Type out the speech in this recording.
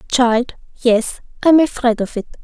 Child, yes, I'm afraid of it.